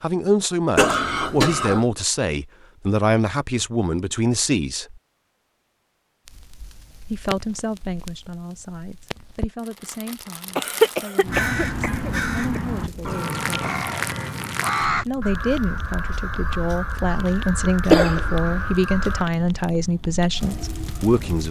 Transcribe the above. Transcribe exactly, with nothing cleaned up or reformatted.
Having earned so much, what is there more to say than that I am the happiest woman between the seas? He felt himself vanquished on all sides, but he felt at the same time that he was unintelligible to his brother. No, they didn't, contradicted Joel flatly, and sitting down on the floor, he began to tie and untie his new possessions. Workings